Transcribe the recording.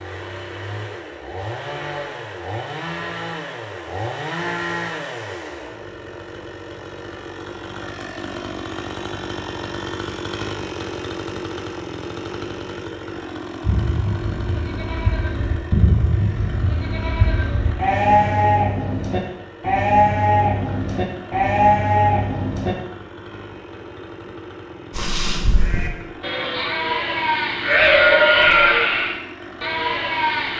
(no speech)